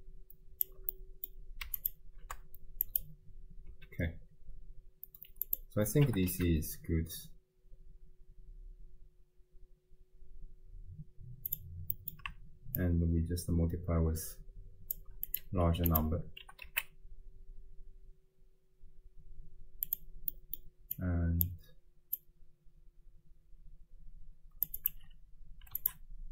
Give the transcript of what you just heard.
Okay, so I think this is good. And we just multiply with larger number. And